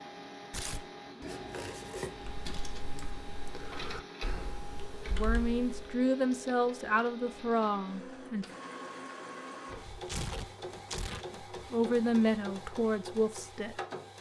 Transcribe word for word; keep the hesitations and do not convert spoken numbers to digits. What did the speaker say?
Wormings drew themselves out of the throng and over the meadow towards Wolfstead.